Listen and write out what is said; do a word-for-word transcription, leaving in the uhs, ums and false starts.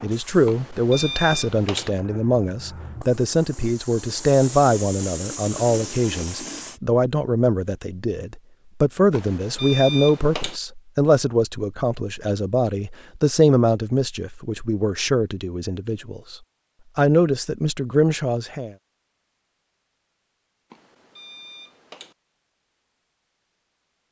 It is true, there was a tacit understanding among us that the centipedes were to stand by one another on all occasions, though I don't remember that they did. But further than this we had no purpose, unless it was to accomplish as a body the same amount of mischief which we were sure to do as individuals. I noticed that Mister Grimshaw's hand